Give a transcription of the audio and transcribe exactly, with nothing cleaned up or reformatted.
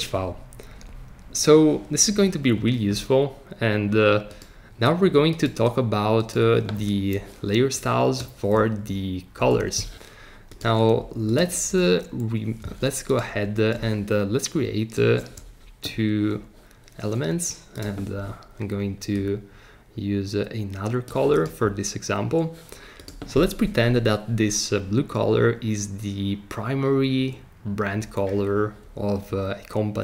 file. So this is going to be really useful, and uh, now we're going to talk about uh, the layer styles for the colors. Now let's uh, re let's go ahead and uh, let's create uh, two elements, and uh, I'm going to use uh, another color for this example. So let's pretend that this uh, blue color is the primary brand color of uh, a company.